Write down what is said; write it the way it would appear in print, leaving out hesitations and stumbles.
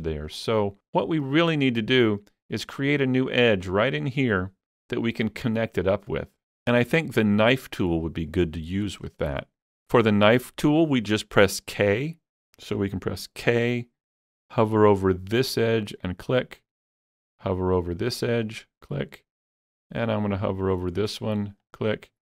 there. So what we really need to do is create a new edge right in here that we can connect it up with. And I think the knife tool would be good to use with that. For the knife tool, we just press K. So we can press K, hover over this edge and click, hover over this edge, click, and I'm going to hover over this one, click,